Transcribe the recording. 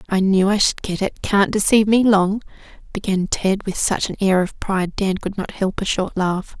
I knew I should get it. Can't deceive me long," began Ted with such an air of pride Dan could not help a short laugh.